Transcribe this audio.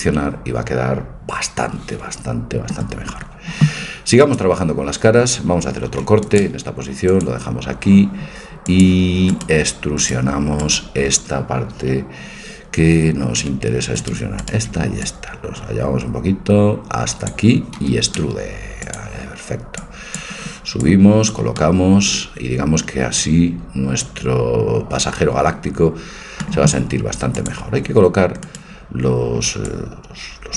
y va a quedar bastante mejor. Sigamos trabajando con las caras. Vamos a hacer otro corte en esta posición, lo dejamos aquí y extrusionamos esta parte que nos interesa extrusionar, esta y esta. Los llevamos un poquito hasta aquí y extrude. Perfecto. Subimos, colocamos y digamos que así nuestro pasajero galáctico se va a sentir bastante mejor. Hay que colocar los